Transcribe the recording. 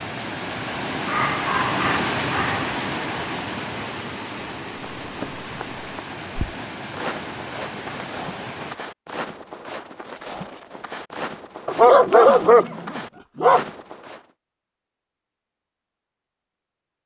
(no speech)